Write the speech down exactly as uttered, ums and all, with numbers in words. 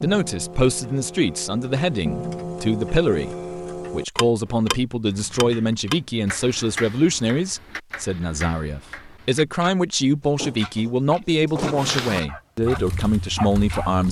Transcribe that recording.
The notice posted in the streets under the heading, "To the Pillory," which calls upon the people to destroy the Mensheviki and socialist revolutionaries, said Nazariev, is a crime which you, Bolsheviki, will not be able to wash away. Or coming to Smolny for arms